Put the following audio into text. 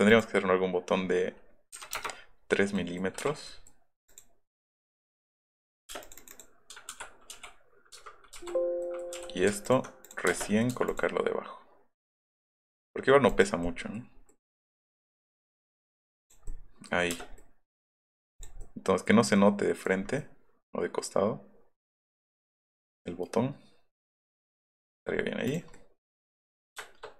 Tendríamos que hacer algún botón de 3 milímetros. Y esto recién colocarlo debajo. Porque igual no pesa mucho, ¿no? Ahí. Entonces que no se note de frente o de costado el botón. Estaría bien ahí.